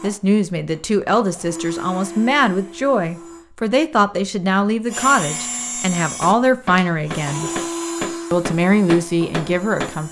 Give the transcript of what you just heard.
This news made the 2 eldest sisters almost mad with joy, for they thought they should now leave the cottage and have all their finery again. To marry Lucy and give her a comfortable